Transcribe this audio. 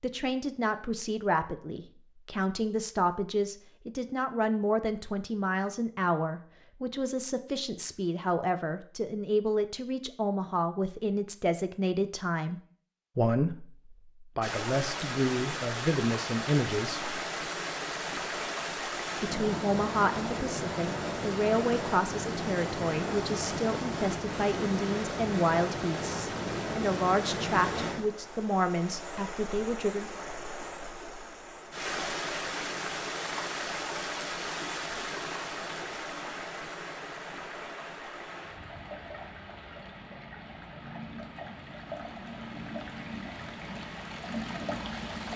The train did not proceed rapidly. Counting the stoppages, it did not run more than 20 miles an hour, which was a sufficient speed, however, to enable it to reach Omaha within its designated time. 1. By the less degree of vividness in images. Between Omaha and the Pacific, the railway crosses a territory which is still infested by Indians and wild beasts, and a large tract which the Mormons, after they were driven